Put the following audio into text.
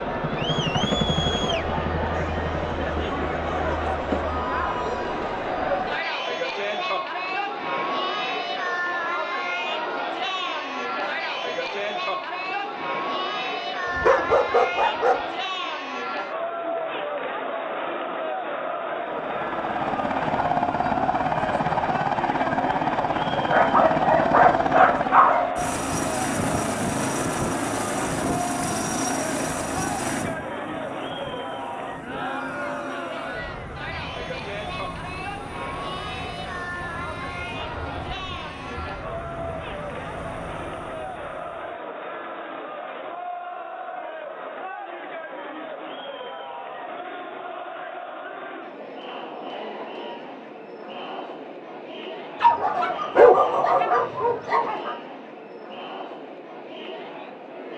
(no speech)